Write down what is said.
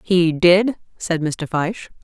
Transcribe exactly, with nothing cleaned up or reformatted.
"He did?" said Mister Fyshe.